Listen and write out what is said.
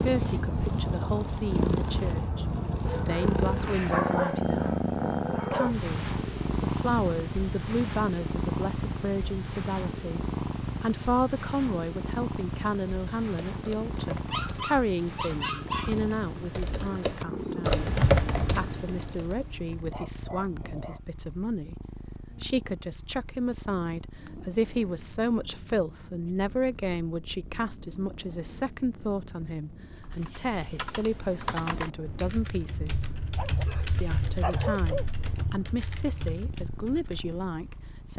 Gertie could picture the whole scene in the church, the stained glass windows lighted up, the candles, the flowers, and the blue banners of the Blessed Virgin's sodality, and Father Conroy was helping Canon O'Hanlon at the altar, carrying things in and out with his eyes cast down. As for Mr. Reggie, with his swank and his bit of money, she could just chuck him aside as if he was so much filth, and never again would she cast as much as a second thought on him and tear his silly postcard into a dozen pieces. He asked her the time, and Miss Sissy, as glib as you like, said